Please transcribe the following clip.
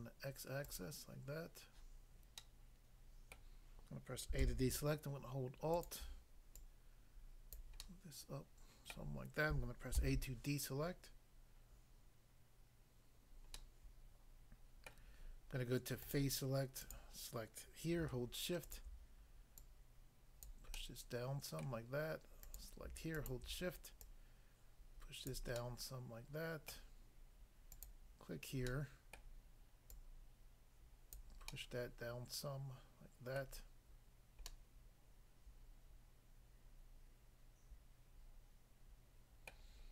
the x-axis like that. I'm going to press A to deselect. I'm going to hold Alt. Move this up, something like that. I'm going to press A to deselect. I'm going to go to Phase Select. Select here. Hold Shift. Push this down, something like that. Select here. Hold Shift. Push this down, something like that. Click here. Push that down some like that.